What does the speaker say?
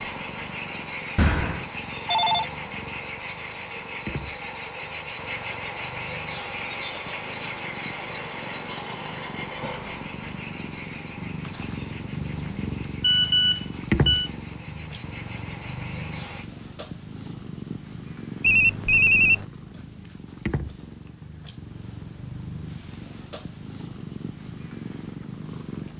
(no speech)